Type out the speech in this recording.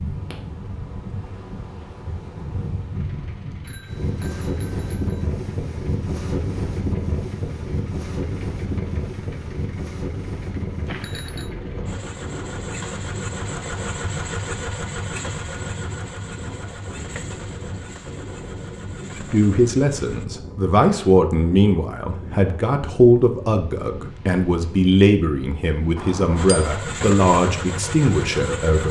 Do his lessons. The Vice Warden, meanwhile, had got hold of Uggug and was belaboring him with his umbrella, the large extinguisher over